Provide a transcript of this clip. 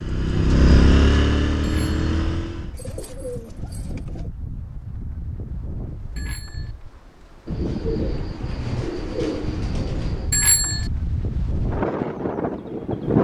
(no speech)